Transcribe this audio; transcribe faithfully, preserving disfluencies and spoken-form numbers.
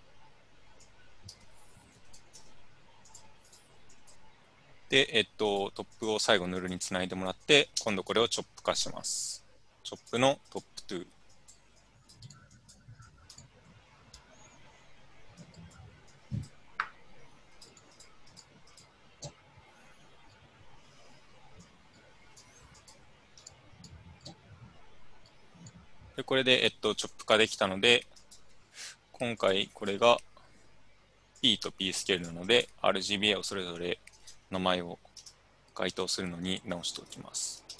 で、えっと、トップを最後ヌルにつないでもらって、今度これをチョップ化します。チョップのトップトゥ。で、これで、えっと、チョップ化できたので、今回これが P と P スケールなので、アールジービーエー をそれぞれ名前を該当するのに直しておきます。